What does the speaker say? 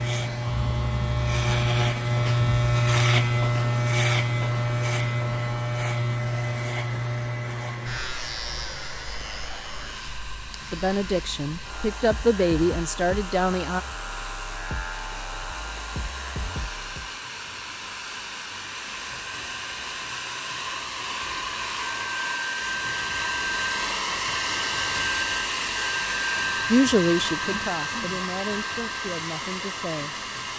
The benediction, picked up the baby and started down the aisle. Usually she could talk, but in that instant she had nothing to say.